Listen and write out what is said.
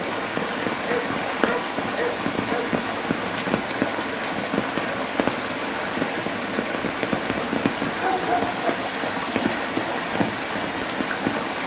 (no speech)